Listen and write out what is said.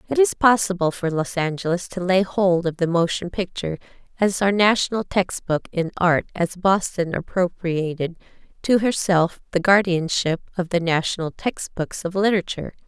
It is possible for Los Angeles to lay hold of the motion picture as our national textbook in art as Boston appropriated to herself the guardianship of the national textbooks of literature.